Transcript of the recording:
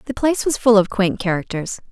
The place was full of quaint characters.